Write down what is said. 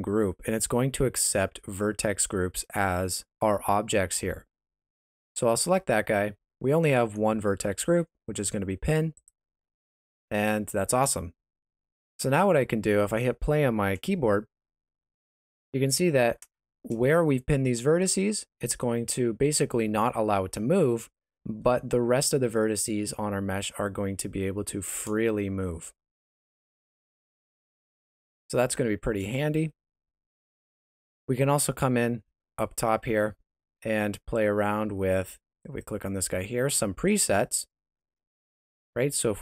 group, and it's going to accept vertex groups as our objects here. So I'll select that guy. We only have one vertex group, which is going to be pin, and that's awesome. So now what I can do, if I hit play on my keyboard, you can see that where we've pinned these vertices, it's going to basically not allow it to move, but the rest of the vertices on our mesh are going to be able to freely move. So that's going to be pretty handy. We can also come in up top here and play around with, if we click on this guy here, some presets, right? So if